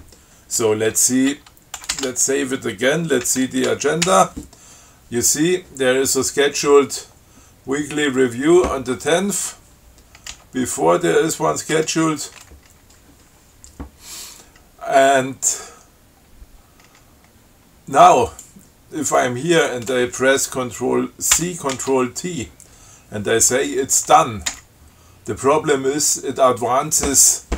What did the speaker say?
So let's see, let's save it again. Let's see the agenda. You see there is a scheduled weekly review on the 10th. Before there is one scheduled, and now if I'm here and I press Ctrl+C, Ctrl+T and I say it's done, the problem is it advances